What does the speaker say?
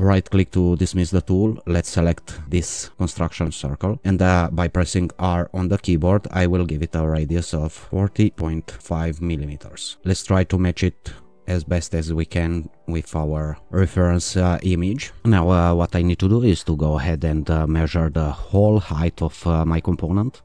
right click to dismiss the tool. Let's select this construction circle, and by pressing R on the keyboard I will give it a radius of 40.5 millimeters. Let's try to match it as best as we can with our reference image. Now what I need to do is to go ahead and measure the whole height of my component.